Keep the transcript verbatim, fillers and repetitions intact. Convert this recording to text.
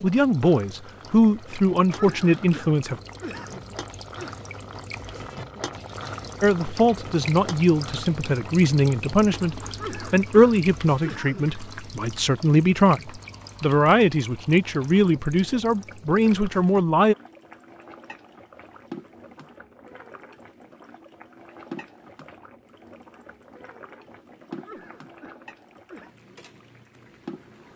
with young boys who, through unfortunate influence, have where the fault does not yield to sympathetic reasoning and to punishment, an early hypnotic treatment might certainly be tried. The varieties which nature really produces are brains which are more liable